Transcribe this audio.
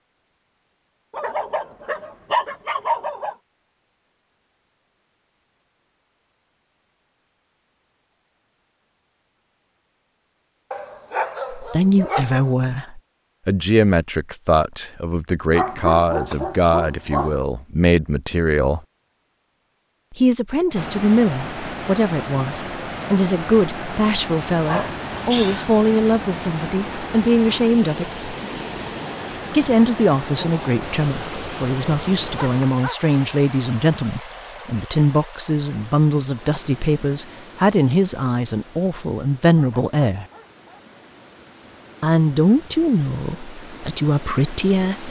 than you ever were. A geometric thought of the great cause of God, if you will, made material. He is apprenticed to the miller, whatever it was, and is a good, bashful fellow, always falling in love with somebody and being ashamed of it. Kit entered the office in a great tremor, for he was not used to going among strange ladies and gentlemen, and the tin boxes and bundles of dusty papers had in his eyes an awful and venerable air. "And don't you know that you are prettier